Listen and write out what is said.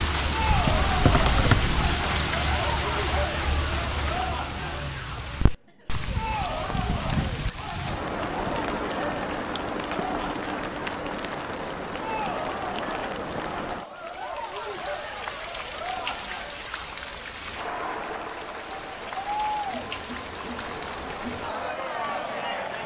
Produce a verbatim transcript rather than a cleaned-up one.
(no speech)